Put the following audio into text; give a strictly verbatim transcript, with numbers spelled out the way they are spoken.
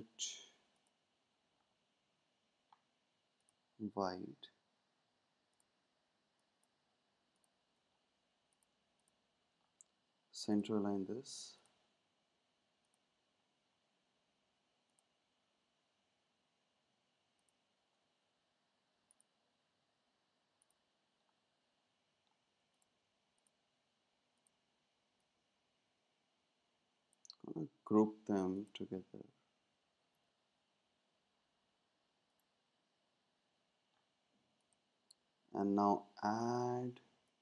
wide. Center align this. Group them together. And now add